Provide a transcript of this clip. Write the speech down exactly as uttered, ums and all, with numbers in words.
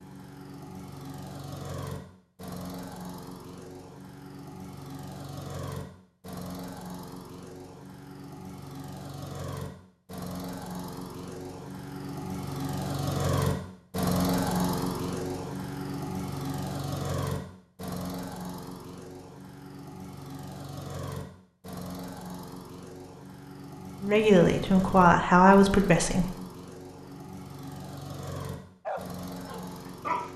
Regularly to inquire how I was progressing.